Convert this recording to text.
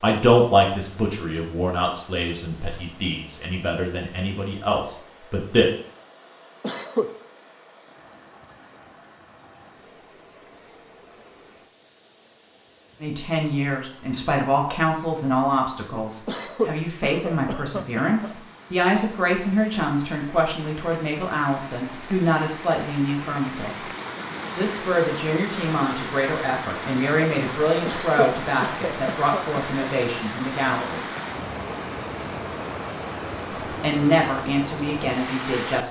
I don't like this butchery of worn-out slaves and petty thieves any better than anybody else, but this... Me 10 years, in spite of all counsels and all obstacles. Have you faith in my perseverance? The eyes of Grace and her chums turned questioningly toward Mabel Allison, who nodded slightly in the affirmative. This spurred the junior team on to greater effort, and Miriam made a brilliant throw to basket that brought forth an ovation from the gallery. And never answer me again as you did just